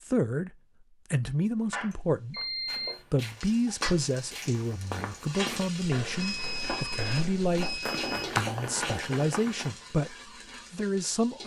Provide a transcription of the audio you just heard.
Third, and to me the most important, the bees possess a remarkable combination of community life and specialization. But there is some